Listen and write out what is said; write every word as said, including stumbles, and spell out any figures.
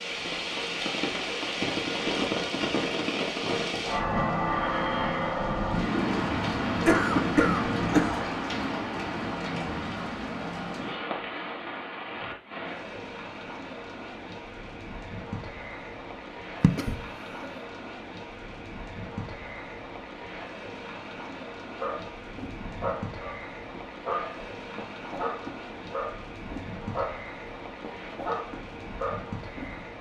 (no speech)